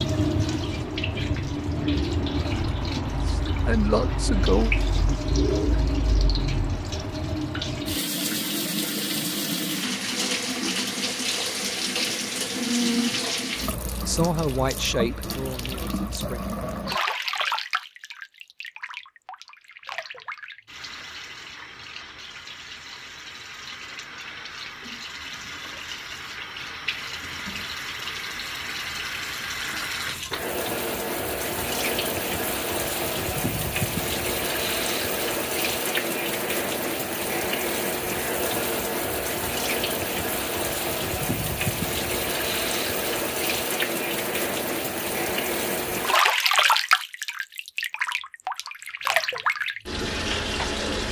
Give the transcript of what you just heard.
And lots of gold. I saw her white shape draw near to the spring.